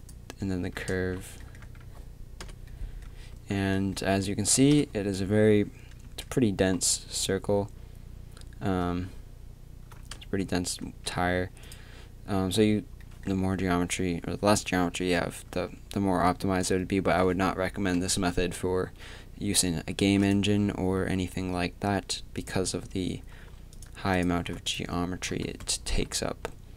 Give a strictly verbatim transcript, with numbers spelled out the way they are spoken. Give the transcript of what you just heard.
and then the curve. And as you can see, it is a very it's a pretty dense circle. Um, it's a pretty dense tire. Um, so you, the more geometry or the less geometry you have, the the more optimized it would be. But I would not recommend this method for using a game engine or anything like that because of the high amount of geometry it takes up.